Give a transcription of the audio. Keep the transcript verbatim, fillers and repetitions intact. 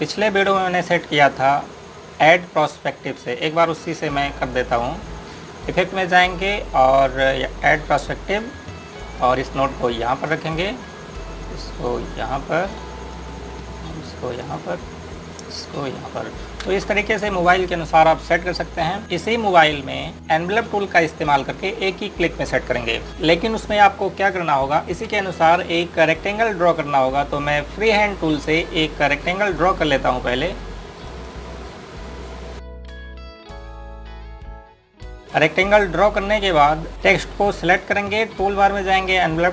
पिछले वीडियो में मैंने सेट किया था ऐड प्रोस्पेक्टिव से, एक बार उसी से मैं कर देता हूँ। इफेक्ट में जाएंगे और ऐड प्रोस्पेक्टिव और इस नोट को यहाँ पर रखेंगे, इसको यहाँ पर, इसको यहाँ पर, इसको यहाँ पर। तो इस तरीके से मोबाइल के अनुसार आप सेट कर सकते हैं। इसी मोबाइल में एनवेलप टूल का इस्तेमाल करके एक ही क्लिक में सेट करेंगे, लेकिन उसमें आपको क्या करना होगा, इसी के अनुसार एक रेक्टेंगल ड्रॉ करना होगा। तो मैं फ्री हैंड टूल से एक रेक्टेंगल ड्रॉ कर लेता हूँ पहले। रेक्टेंगल ड्रॉ करने के बाद टेक्स्ट को सिलेक्ट करेंगे, टूल बार में जाएंगे, एनवेलप